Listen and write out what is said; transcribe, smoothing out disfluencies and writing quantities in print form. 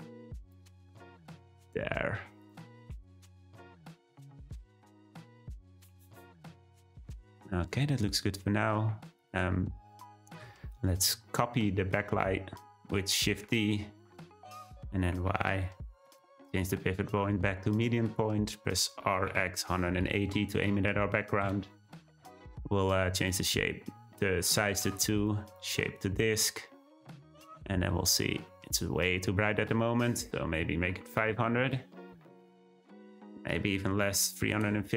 There. Okay, that looks good for now. Let's copy the backlight with Shift-D and then Y. Change the pivot point back to median point. Press RX 180 to aim it at our background. We'll change the shape, the size to 2, shape to disk. And then we'll see it's way too bright at the moment. So maybe make it 500. Maybe even less, 350.